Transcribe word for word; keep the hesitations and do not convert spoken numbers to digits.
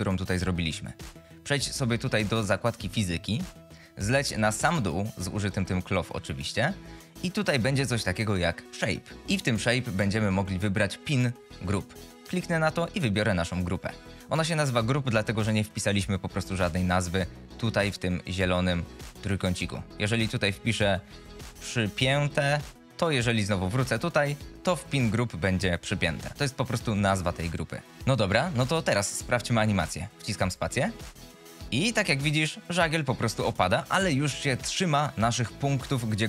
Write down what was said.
którą tutaj zrobiliśmy. Przejdź sobie tutaj do zakładki fizyki, zleć na sam dół z użytym tym cloth oczywiście i tutaj będzie coś takiego jak shape. I w tym shape będziemy mogli wybrać pin group. Kliknę na to i wybiorę naszą grupę. Ona się nazywa group, dlatego że nie wpisaliśmy po prostu żadnej nazwy tutaj w tym zielonym trójkąciku. Jeżeli tutaj wpiszę przypięte, to jeżeli znowu wrócę tutaj, to w pin group będzie przypięte. To jest po prostu nazwa tej grupy. No dobra, no to teraz sprawdźmy animację. Wciskam spację. I tak jak widzisz, żagiel po prostu opada, ale już się trzyma naszych punktów, gdzie